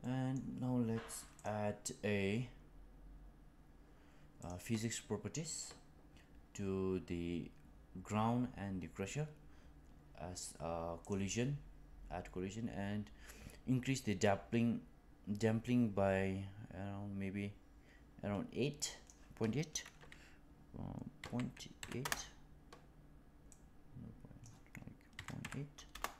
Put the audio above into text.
And now let's add a physics properties to the ground and the crusher as collision, and increase the damping by around maybe around 8.8.